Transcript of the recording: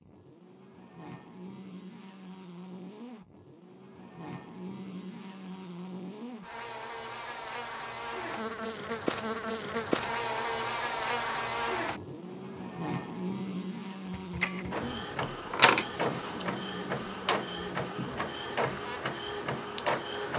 (no speech)